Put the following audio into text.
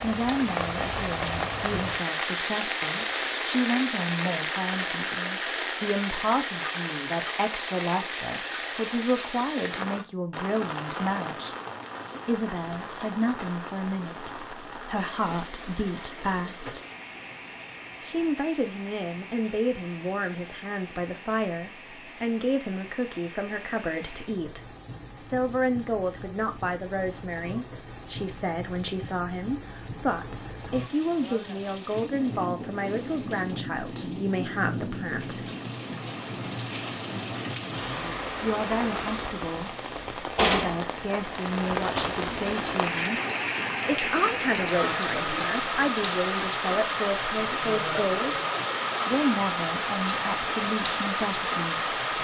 Madame Violet having seen herself successful, she went on more triumphantly. He imparted to you that extra luster which was required to make you a brilliant match. Isabel said nothing for a minute. Her heart beat fast. She invited him in and bade him warm his hands by the fire, and gave him a cookie from her cupboard to eat. Silver and gold would not buy the rosemary, she said when she saw him, but if you will give me a golden ball for my little grandchild, you may have the plant. You are very comfortable. Isabel scarcely knew what she could say to her. If I had a rosemary plant, I'd be willing to sell it for a purse full of gold. Your mother and absolute necessities